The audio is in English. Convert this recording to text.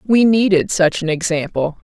We needed such an example.